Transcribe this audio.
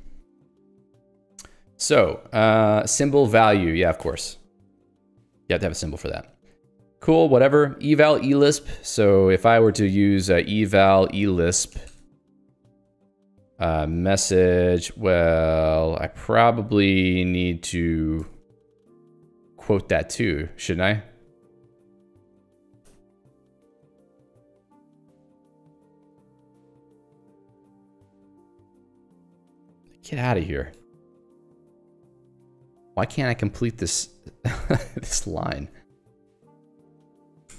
So, symbol value. Yeah, of course. You have to have a symbol for that. Cool, whatever. Eval elisp. So if I were to use eval elisp message, well, I probably need to quote that too, shouldn't I? Get out of here. Why can't I complete this this line?